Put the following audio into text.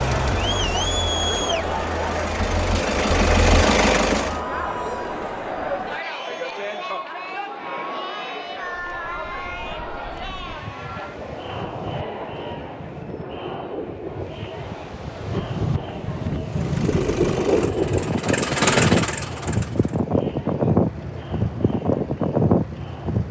(no speech)